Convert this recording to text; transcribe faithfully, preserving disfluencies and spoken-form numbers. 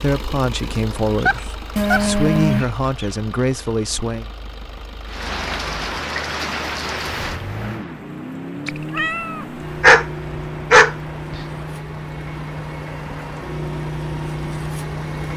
Thereupon she came forward, swinging her haunches and gracefully swaying.